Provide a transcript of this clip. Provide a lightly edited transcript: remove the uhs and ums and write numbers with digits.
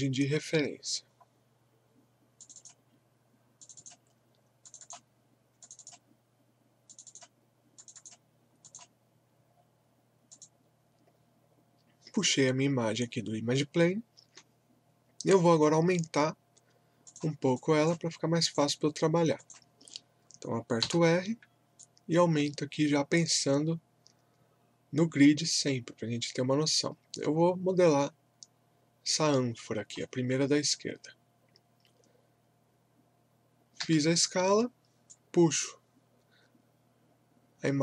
de referência. Puxei a minha imagem aqui do Image Plane. Eu vou agora aumentar um pouco ela para ficar mais fácil para eu trabalhar. Então aperto R e aumento aqui já pensando no grid sempre, para a gente ter uma noção. Eu vou modelar essa ânfora aqui, a primeira da esquerda. Fiz a escala, puxo